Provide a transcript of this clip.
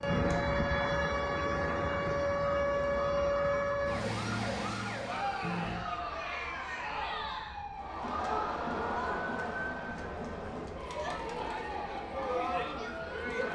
(no speech)